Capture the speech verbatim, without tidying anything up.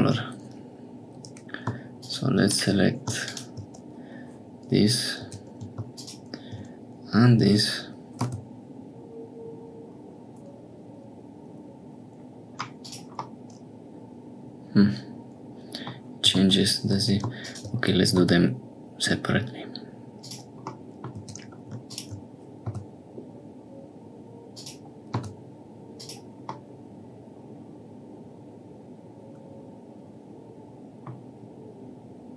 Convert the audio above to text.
So let's select this and this. Hmm. Changes the Z. Okay, let's do them separately.